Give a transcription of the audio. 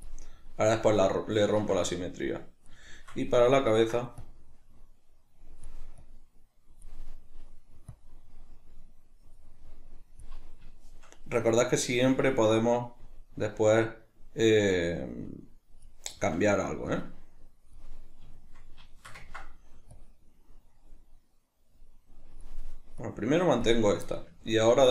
Ahora después le rompo la simetría. Y para la cabeza, recordad que siempre podemos después cambiar algo, ¿eh? Bueno, primero mantengo esta y ahora